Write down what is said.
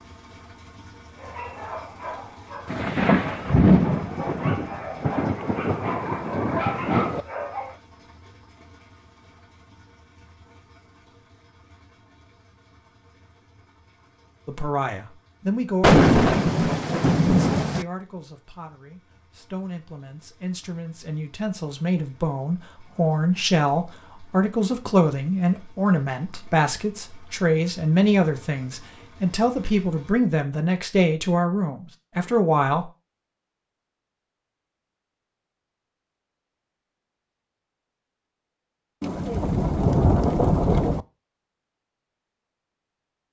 The Pariah. Then we go over the articles of pottery, stone implements, instruments, and utensils made of bone, horn, shell, articles of clothing and ornament, baskets, trays, and many other things, and tell the people to bring them the next day to our rooms. After a while,